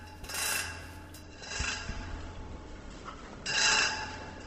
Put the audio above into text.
(no speech)